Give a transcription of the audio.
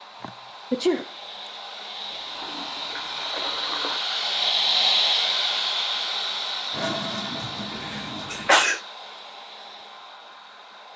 Achoo.